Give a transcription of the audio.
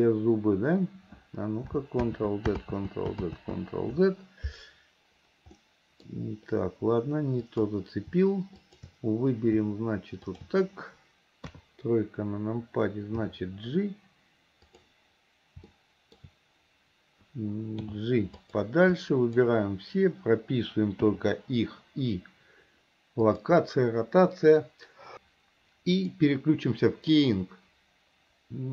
зубы, да? А ну-ка, Ctrl-Z, Ctrl-Z, Ctrl-Z. Так, ладно, не то зацепил. Выберем, значит, вот так. Тройка на нампаде, значит, G. G подальше. Выбираем все. Прописываем только их и локация, ротация. И переключимся в Keying.